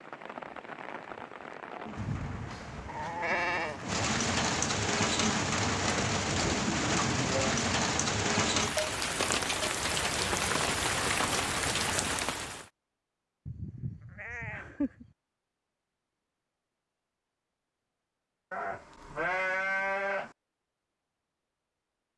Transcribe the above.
(no speech)